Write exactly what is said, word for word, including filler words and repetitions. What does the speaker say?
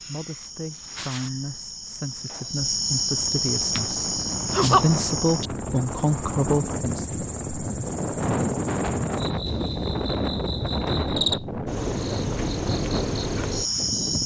Modesty, kindness, sensitiveness, and fastidiousness. Invincible, unconquerable principle.